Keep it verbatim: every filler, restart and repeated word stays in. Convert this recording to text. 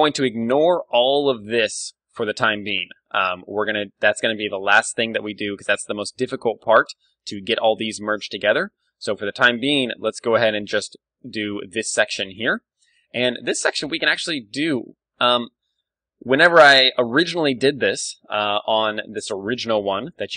going to ignore all of this for the time being. Um, we're gonna that's gonna be the last thing that we do because that's the most difficult part to get all these merged together. So for the time being, let's go ahead and just do this section here. And this section we can actually do. Um, whenever I originally did this uh, on this original one that you